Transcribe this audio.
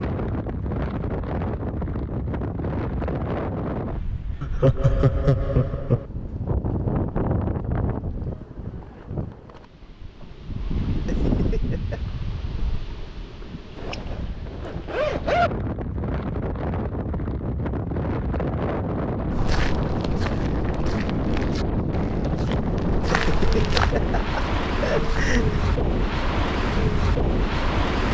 (no speech)